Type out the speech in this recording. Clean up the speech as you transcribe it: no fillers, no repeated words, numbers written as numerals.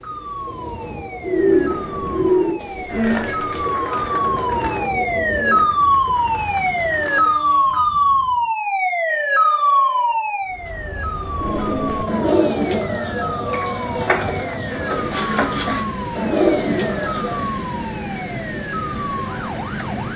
(no speech)